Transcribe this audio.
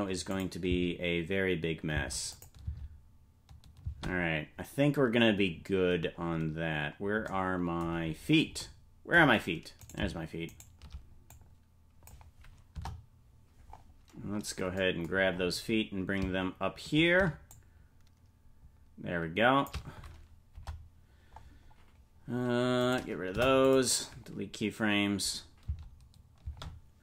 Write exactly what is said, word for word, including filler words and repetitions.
is going to be a very big mess. Alright, I think we're going to be good on that. Where are my feet? Where are my feet? There's my feet. Let's go ahead and grab those feet and bring them up here. There we go. Uh, get rid of those. Delete keyframes.